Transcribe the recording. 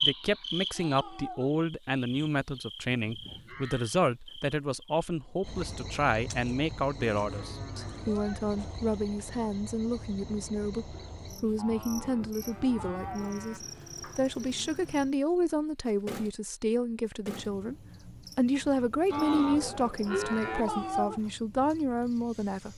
They kept mixing up the old and the new methods of training, with the result that it was often hopeless to try and make out their orders. He went on, rubbing his hands and looking at Miss Noble, who was making tender little beaver-like noises. "There shall be sugar candy always on the table for you to steal and give to the children, and you shall have a great many new stockings to make presents of, and you shall darn your own more than ever.